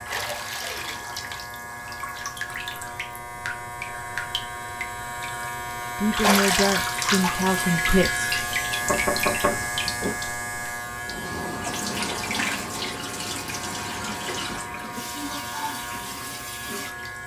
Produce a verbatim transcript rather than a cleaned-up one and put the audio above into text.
Deep in their dark skin-calcined pits,